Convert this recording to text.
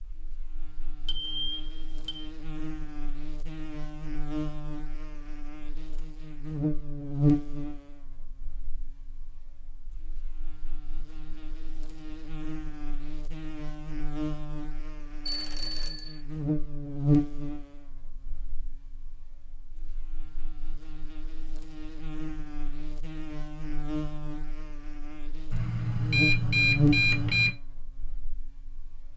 (no speech)